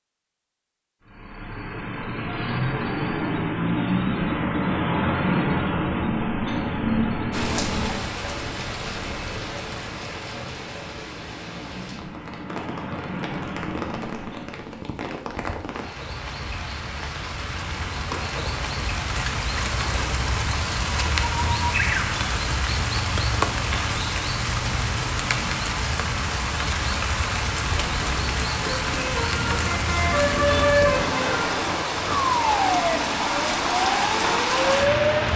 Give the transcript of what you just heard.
(no speech)